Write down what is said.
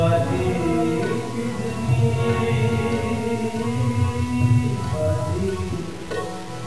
(no speech)